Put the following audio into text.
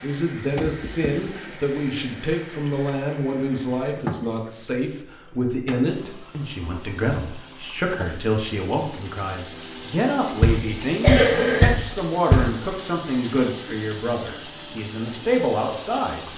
Is it then a sin that we should take from the lamb one whose life is not safe within it? And she went to Gretel, shook her till she awoke, and cried, "Get up, lazy thing! Fetch some water and cook something good for your brother. He is in the stable outside."